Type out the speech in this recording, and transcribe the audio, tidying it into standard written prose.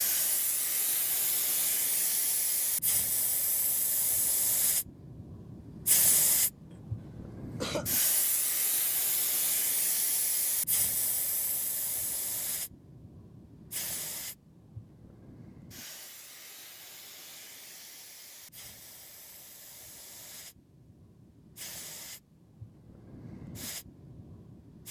(no speech)